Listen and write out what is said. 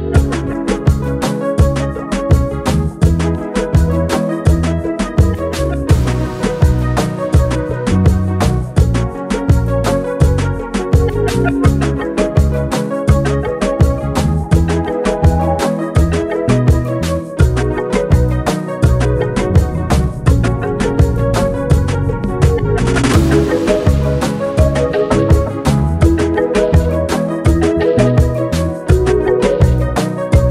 (no speech)